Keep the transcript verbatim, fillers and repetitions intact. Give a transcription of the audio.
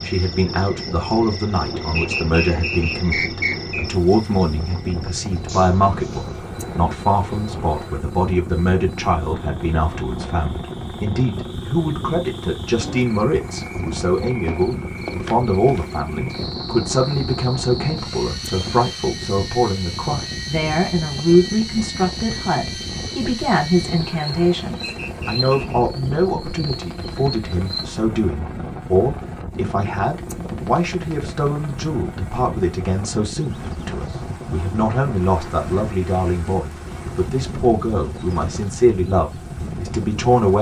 She had been out the whole of the night on which the murder had been committed, and towards morning had been perceived by a market boy, not far from the spot where the body of the murdered child had been afterwards found. Indeed, who would credit that Justine Moritz, who was so amiable, and fond of all the family, could suddenly become so capable of so frightful, so appalling a crime? There, in a rudely constructed hut, he began his incantations. I know of no opportunity afforded him for so doing, or, if I had, why should he have stolen the jewel to part with it again so soon to us? We have not only lost that lovely darling boy, but this poor girl, whom I sincerely love, is to be torn away